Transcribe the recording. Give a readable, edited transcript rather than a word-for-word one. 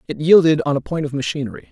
It yielded on a point of machinery.